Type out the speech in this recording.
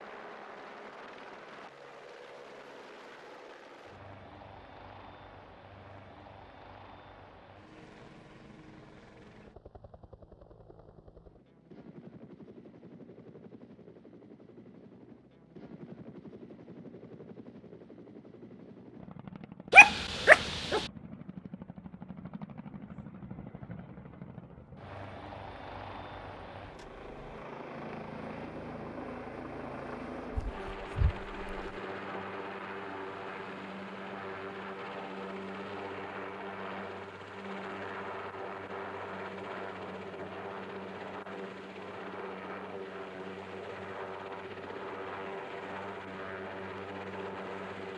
(no speech)